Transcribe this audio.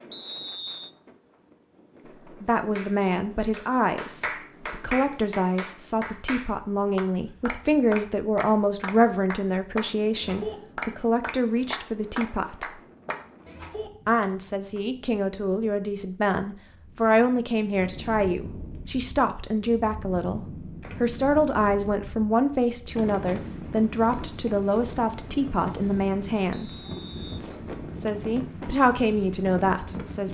That was the man, but his eyes, the collector's eyes, sought the teapot longingly. With fingers that were almost reverent in their appreciation, the collector reached for the teapot. "And," says he, "King O'Toole, you're a decent man, for I only came here to try you." She stopped and drew back a little. Her startled eyes went from one face to another, then dropped to the Lowestoft teapot in the man's hands. "Says he, "but how came ye to know that?" says